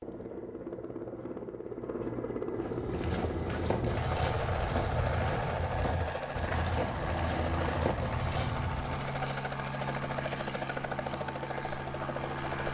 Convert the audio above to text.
(no speech)